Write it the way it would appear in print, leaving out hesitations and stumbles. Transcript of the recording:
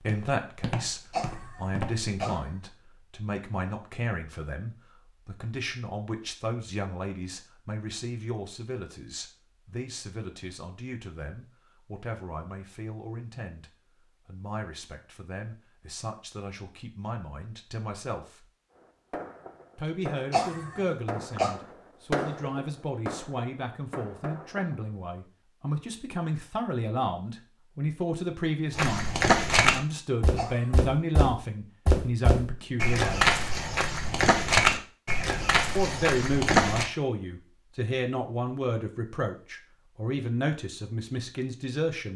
In that case, I am disinclined to make my not caring for them the condition on which those young ladies may receive your civilities. These civilities are due to them, whatever I may feel or intend, and my respect for them is such that I shall keep my mind to myself. Toby heard a sort of gurgling sound, saw the driver's body sway back and forth in a trembling way, and was just becoming thoroughly alarmed when he thought of the previous night and understood that Ben was only laughing in his own peculiar way. It was very moving, I assure you, to hear not one word of reproach or even notice of Miss Miskin's desertion.